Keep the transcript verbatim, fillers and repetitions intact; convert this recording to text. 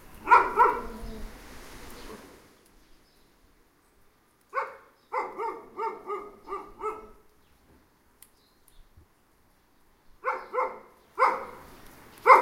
(no speech)